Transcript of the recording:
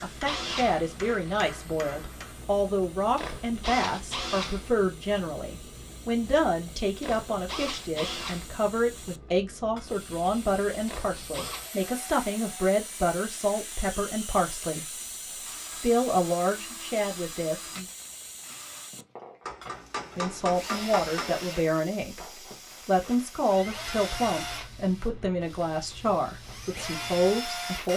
A fat cat is very nice boiled, although rock and bass are preferred generally. When done, take it up on a fish dish and cover it with egg sauce or drawn butter and parsley. Make a stuffing of bread, butter, salt, pepper, and parsley. Fill a large shad with this, then salt and water that will bear an egg. Let them scald till plump and put them in a glass jar with some cloves and